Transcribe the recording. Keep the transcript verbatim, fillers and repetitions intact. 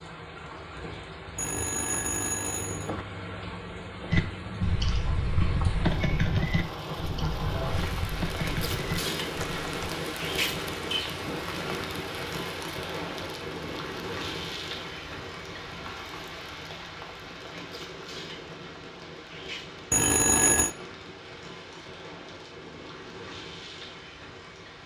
(no speech)